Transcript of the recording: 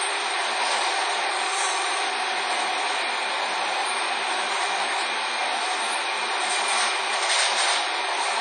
(no speech)